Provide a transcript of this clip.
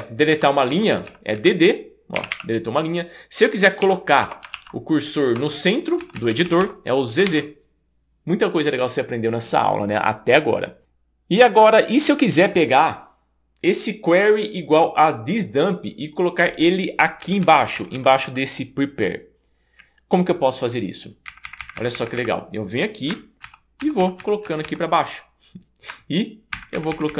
deletar uma linha, é DD, ó, deletou uma linha. Se eu quiser colocar o cursor no centro do editor, é o ZZ. Muita coisa legal você aprendeu nessa aula, né? Até agora. E agora, e se eu quiser pegar esse query igual a thisDump e colocar ele aqui embaixo desse prepare? Como que eu posso fazer isso? Olha só que legal. Eu venho aqui e vou colocando aqui para baixo. E eu vou colocando